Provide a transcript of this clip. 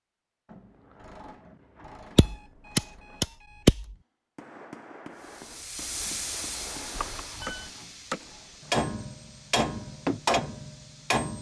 (no speech)